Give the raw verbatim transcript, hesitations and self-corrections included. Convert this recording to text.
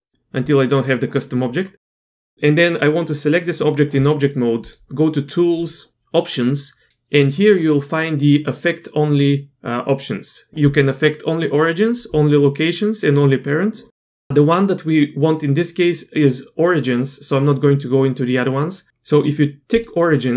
until I don't have the custom object. And then I want to select this object in object mode, go to Tools, Options, and here you'll find the affect only uh, options. You can affect only origins, only locations, and only parents. The one that we want in this case is origins, so I'm not going to go into the other ones. So if you tick origins,